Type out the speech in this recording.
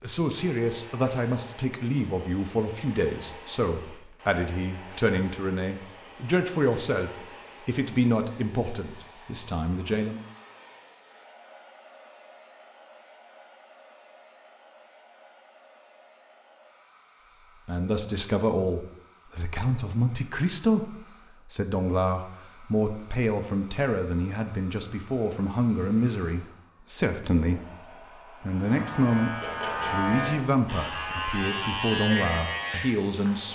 so serious that I must take leave of you for a few days. So, added he, turning to Renée, judge for yourself if it be not important this time, the jailer. And thus discover all. The Count of Monte Cristo? Said Danglars, more pale from terror than he had been just before from hunger and misery. Certainly. And the next moment, Luigi Vampa appeared before Danglars, heels and